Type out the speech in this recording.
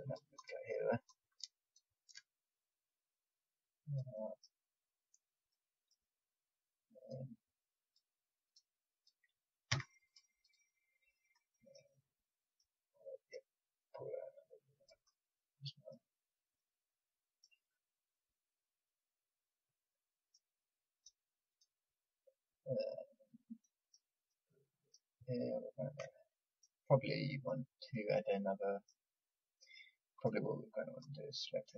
let's go here. Probably want to add another. Probably what we're going to want to do is select